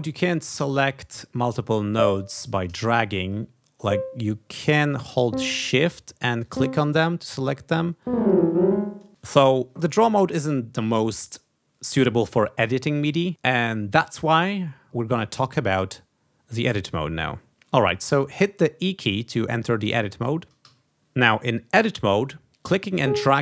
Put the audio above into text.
You can't select multiple nodes by dragging. Like, you can hold shift and click on them to select them. So the draw mode isn't the most suitable for editing MIDI, and that's why we're going to talk about the edit mode now. All right, so hit the E key to enter the edit mode. Now in edit mode, clicking and dragging